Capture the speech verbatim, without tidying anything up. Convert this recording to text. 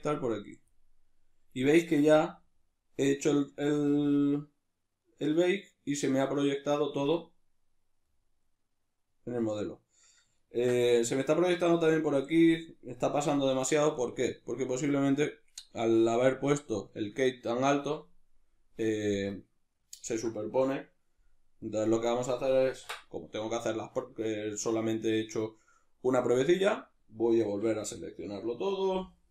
estar por aquí. Y veis que ya he hecho el, el, el bake y se me ha proyectado todo en el modelo. Eh, se me está proyectando también por aquí, está pasando demasiado. ¿Por qué? Porque posiblemente al haber puesto el cake tan alto eh, se superpone. Entonces lo que vamos a hacer es, como tengo que hacerlas porque solamente he hecho una pruebecilla, voy a volver a seleccionarlo todo,